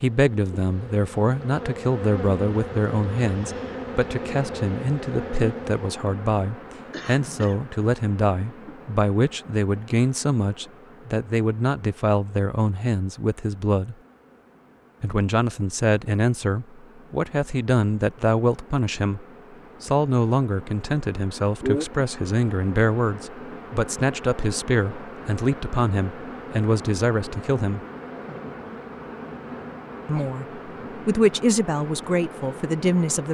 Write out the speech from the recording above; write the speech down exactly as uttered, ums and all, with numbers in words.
He begged of them, therefore, not to kill their brother with their own hands, but to cast him into the pit that was hard by, and so to let him die, by which they would gain so much that they would not defile their own hands with his blood. And when Jonathan said in answer, What hath he done that thou wilt punish him? Saul no longer contented himself to express his anger in bare words, but snatched up his spear, and leaped upon him, and was desirous to kill him. More, with which Isabel was grateful for the dimness of the